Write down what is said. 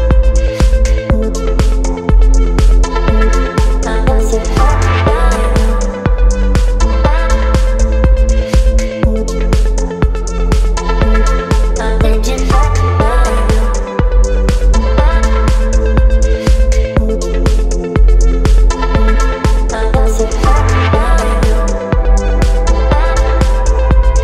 (no speech)